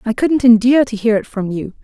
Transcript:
I couldn't endure to hear it from you.